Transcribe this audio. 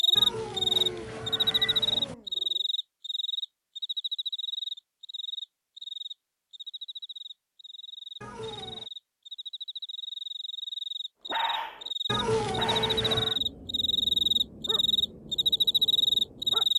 (no speech)